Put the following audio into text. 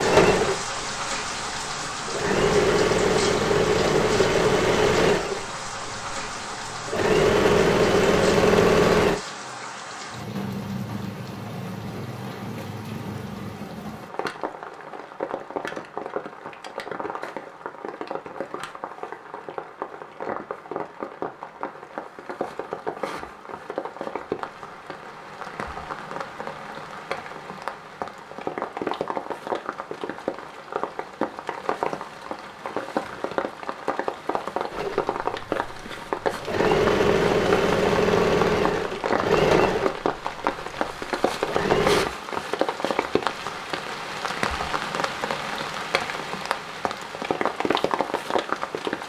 (no speech)